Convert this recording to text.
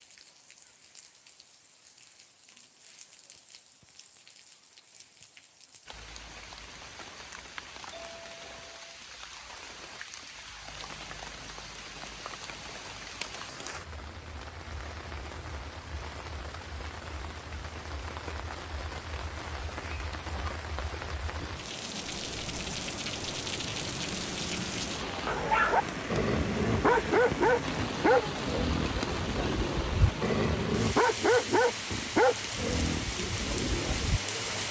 (no speech)